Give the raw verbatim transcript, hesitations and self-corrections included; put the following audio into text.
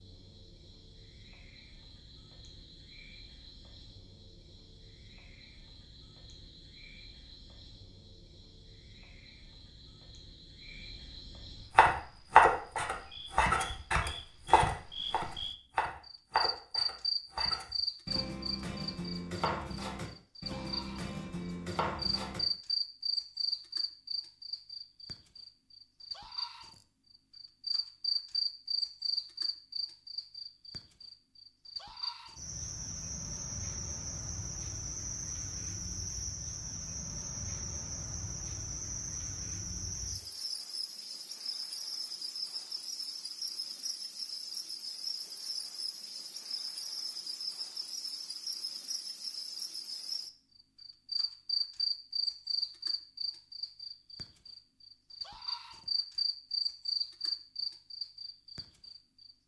(no speech)